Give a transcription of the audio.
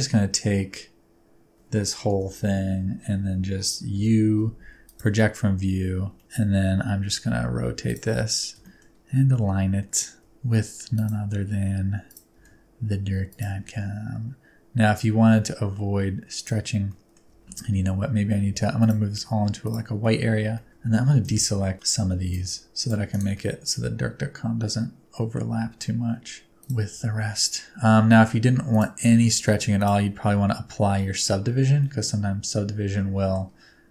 just going to take this whole thing and then just project from view, and then I'm just going to rotate this and align it with none other than thedirt.com. Now, if you wanted to avoid stretching, and you know what, maybe I'm going to move this all into like a white area, and then I'm going to deselect some of these so that I can make it so that dirt.com doesn't overlap too much with the rest. Now, if you didn't want any stretching at all, you'd probably want to apply your subdivision, because sometimes subdivision will